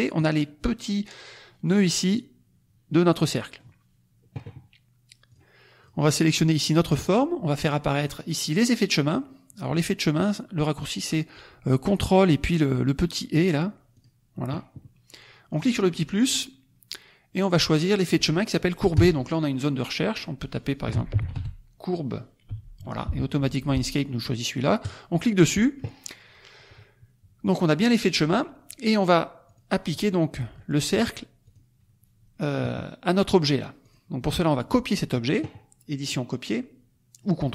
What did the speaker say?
on a les petits nœuds ici de notre cercle. On va sélectionner ici notre forme, on va faire apparaître ici les effets de chemin. Alors l'effet de chemin, le raccourci c'est CTRL et puis le petit E là. Voilà. On clique sur le petit plus et on va choisir l'effet de chemin qui s'appelle courbé. Donc là on a une zone de recherche, on peut taper par exemple courbe. Voilà, et automatiquement Inkscape nous choisit celui-là. On clique dessus. Donc on a bien l'effet de chemin et on va appliquer donc le cercle à notre objet là. Donc pour cela on va copier cet objet, édition copier ou CTRL